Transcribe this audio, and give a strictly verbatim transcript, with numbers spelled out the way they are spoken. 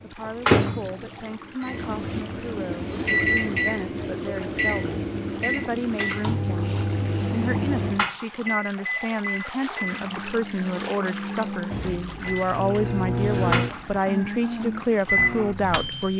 The parlour was full, but thanks to my talk with Mister Rowe, which was seen in Venice but very seldom, everybody made room for me. In her innocence she could not understand the intention of the person who had ordered the supper. "You are always my dear wife, but I entreat you to clear up a cruel doubt, for you